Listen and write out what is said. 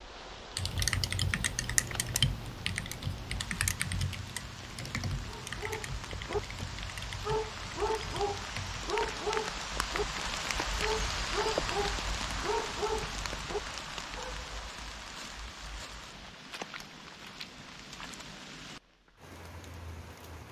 (no speech)